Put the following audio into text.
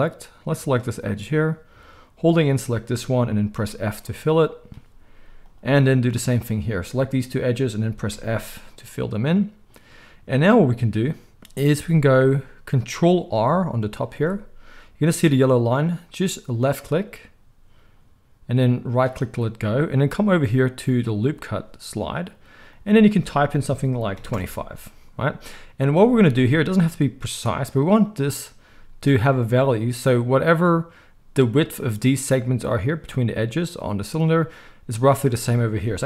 Let's select this edge here, holding in select this one and then press F to fill it. And then do the same thing here. Select these two edges and then press F to fill them in. And now what we can do is we can go Control R on the top here. You're gonna see the yellow line, just left click and then right click to let go. And then come over here to the loop cut slide. And then you can type in something like 25, right? And what we're gonna do here, it doesn't have to be precise, but we want this to have a value. So whatever the width of these segments are here between the edges on the cylinder is roughly the same over here. So